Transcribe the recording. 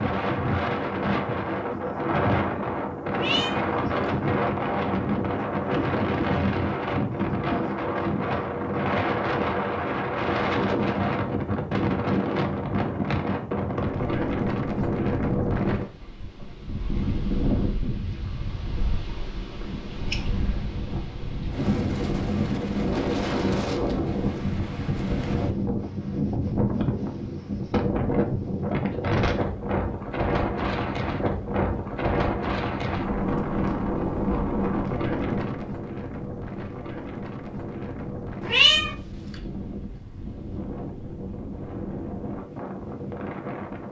(no speech)